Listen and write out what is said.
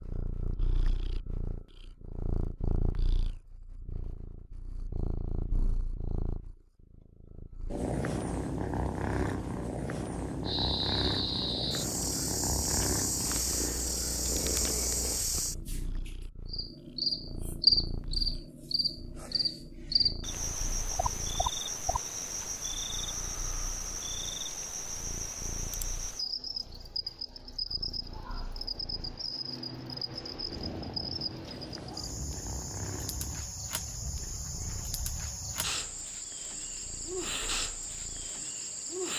(no speech)